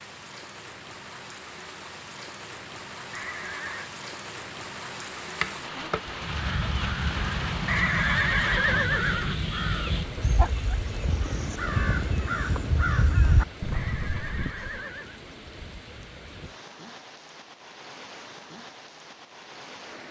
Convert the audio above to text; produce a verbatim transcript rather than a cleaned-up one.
(no speech)